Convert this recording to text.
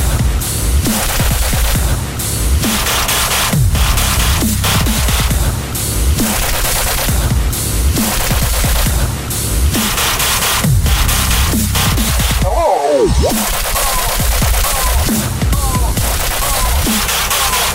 (no speech)